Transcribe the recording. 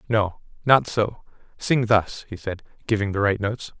"No, not so. Sing thus," he said, giving the right notes.